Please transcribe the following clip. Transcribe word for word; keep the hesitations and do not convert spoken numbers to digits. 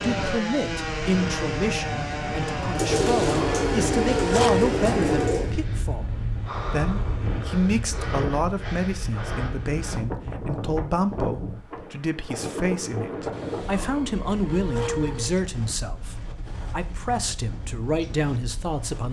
To permit intromission and to punish fraud is to make law no better than pitfall. Then he mixed a lot of medicines in the basin and told Bampo to dip his face in it. I found him unwilling to exert himself. I pressed him to write down his thoughts upon